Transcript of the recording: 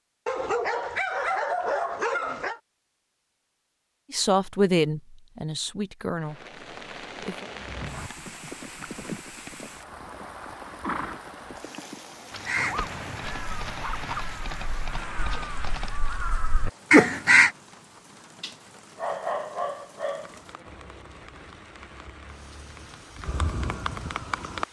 Soft within and a sweet kernel.